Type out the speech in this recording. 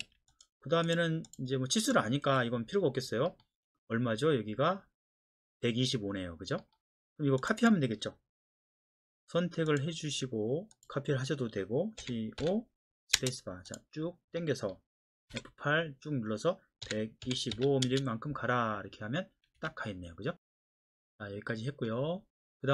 그 다음에는 이제 뭐 치수를 아니까 이건 필요가 없겠어요. 얼마죠? 여기가 125네요. 그죠? 그럼 이거 카피하면 되겠죠. 선택을 해주시고 카피를 하셔도 되고 CO 스페이스바 자, 쭉 당겨서 F8 쭉 눌러서 125mm만큼 가라 이렇게 하면 딱 가있네요. 그죠? 자, 여기까지 했고요.